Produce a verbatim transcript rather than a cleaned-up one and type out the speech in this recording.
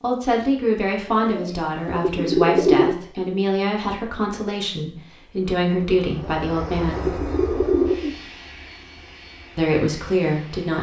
Old Sedley grew very fond of his daughter after his wife's death, and Amelia had her consolation in doing her duty by the old man. It was clear did not